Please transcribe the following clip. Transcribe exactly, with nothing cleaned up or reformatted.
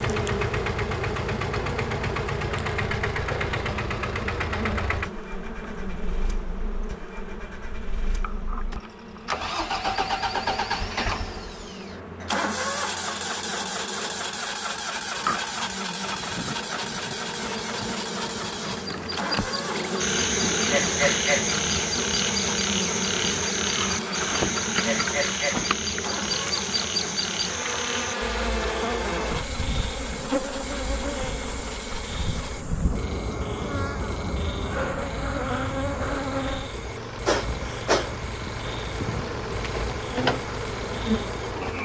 (no speech)